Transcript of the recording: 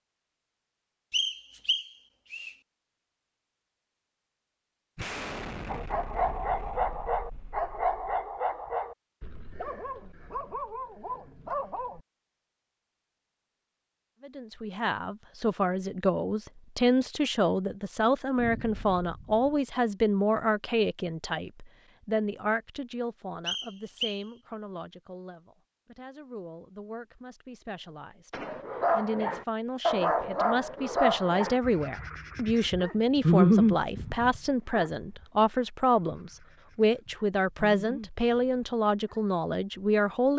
Evidence we have, so far as it goes, tends to show that the South American fauna always has been more archaic in type than the Arctogaeal fauna of the same chronological level. But as a rule, the work must be specialized, and in its final shape, it must be specialized everywhere. The distribution of many forms of life, past and present, offers problems, which, with our present paleontological knowledge, we are wholly